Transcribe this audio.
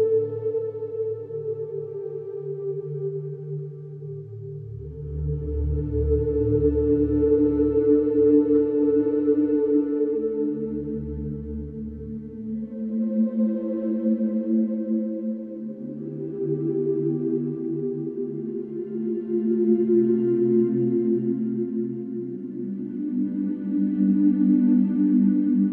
(no speech)